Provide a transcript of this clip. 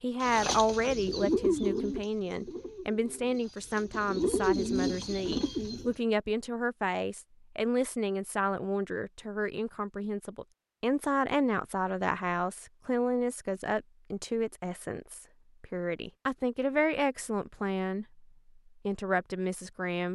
He had already left his new companion and been standing for some time beside his mother's knee, looking up into her face and listening in silent wonder to her incomprehensible. Inside and outside of that house, cleanliness goes up into its essence, purity. "I think it a very excellent plan," interrupted Mrs. Graham,